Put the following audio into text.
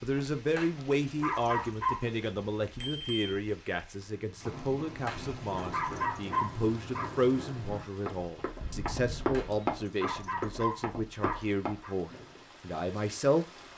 There is a very weighty argument depending on the molecular theory of gases against the polar caps of Mars being composed of frozen water at all. Successful observation, the results of which are here reported. And I myself